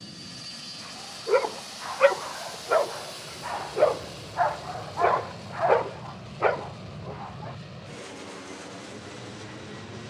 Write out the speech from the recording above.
(no speech)